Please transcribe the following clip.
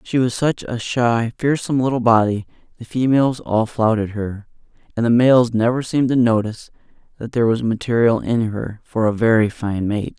She was such a shy, fearsome little body, the females all flouted her, and the males never seemed to notice that there was material in her for a very fine mate.